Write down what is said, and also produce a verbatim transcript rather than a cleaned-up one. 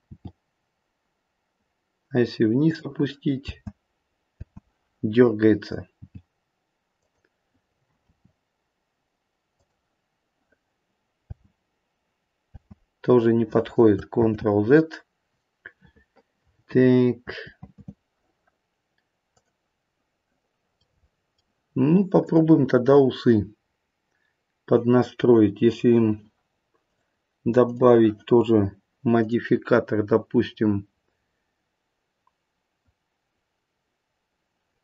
А если вниз опустить, дергается. Тоже не подходит. контрол зет. Так. Ну, попробуем тогда усы поднастроить. Если им добавить тоже модификатор, допустим,